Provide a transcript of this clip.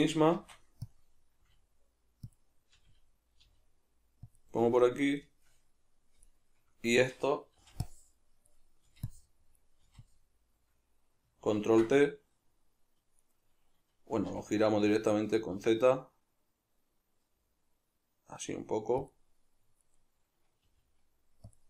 Misma. Pongo por aquí. Y esto. Control T. Bueno, lo giramos directamente con Z. Así un poco.